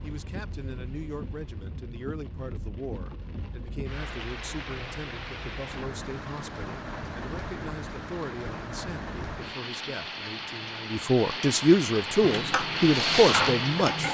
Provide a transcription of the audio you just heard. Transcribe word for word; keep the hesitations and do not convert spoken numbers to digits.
He was captain in a New York regiment in the early part of the war and became afterwards superintendent of the Buffalo State Hospital and recognized authority on insanity before his death in eighteen ninety-four. As user of tools, he would of course go much